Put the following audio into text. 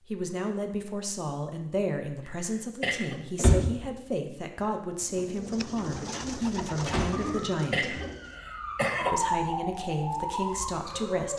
He was now led before Saul, and there, in the presence of the king, he said he had faith that God would save him from harm, even from the hand of the giant. He was hiding in a cave. The king stopped to rest